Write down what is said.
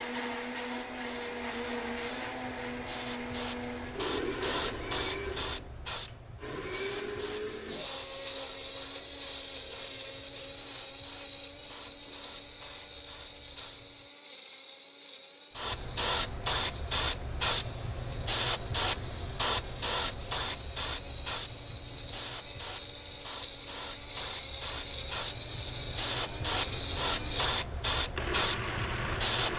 (no speech)